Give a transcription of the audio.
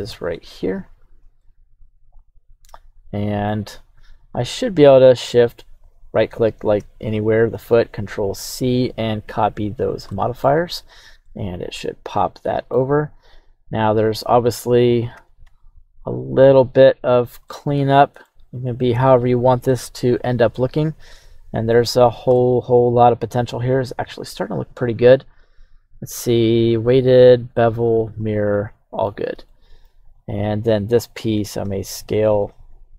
is right here. And I should be able to shift right click like anywhere the foot, Control C, and copy those modifiers, and it should pop that over. Now there's obviously a little bit of cleanup. It can be however you want this to end up looking, and there's a whole lot of potential here. It's actually starting to look pretty good. Let's see, weighted, bevel, mirror, all good. And then this piece I may scale